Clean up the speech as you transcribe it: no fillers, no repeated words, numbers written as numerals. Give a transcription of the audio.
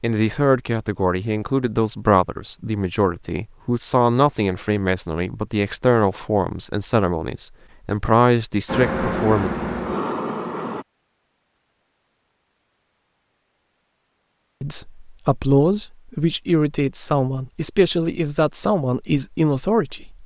In the third category he included those brothers, the majority, who saw nothing in Freemasonry but the external forms and ceremonies, and prized the strict performance applause which irritates someone, especially if that someone is in authority.